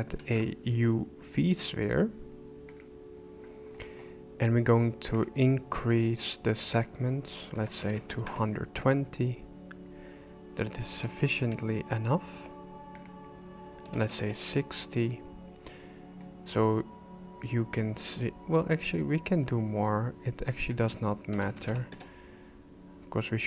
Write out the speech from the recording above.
a UV sphere, and we're going to increase the segments, let's say to 120. That is sufficiently enough. Let's say 60. So you can see, well, actually we can do more. It actually does not matter, because we